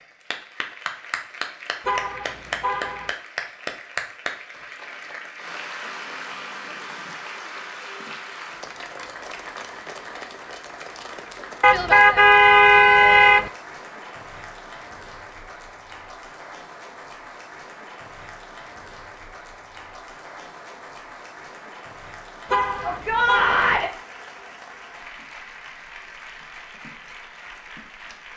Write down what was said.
Feel about that? Oh God!